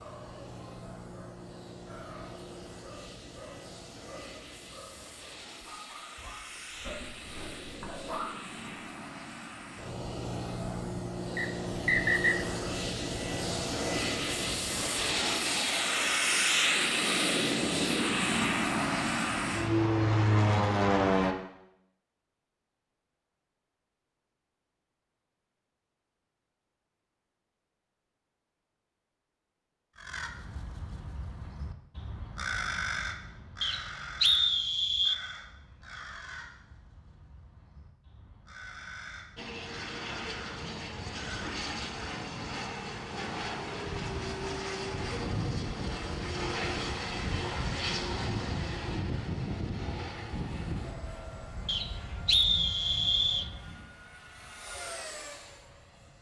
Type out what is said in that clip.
(no speech)